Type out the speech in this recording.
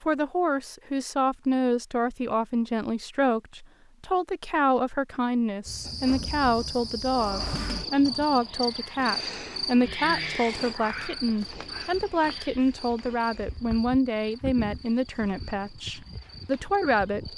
For the horse, whose soft nose Dorothy often gently stroked, told the cow of her kindness, and the cow told the dog, and the dog told the cat, and the cat told her black kitten, and the black kitten told the rabbit when one day they met in the turnip patch. The toy rabbit,